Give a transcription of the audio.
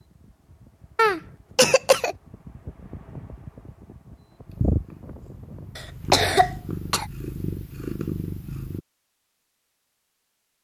(no speech)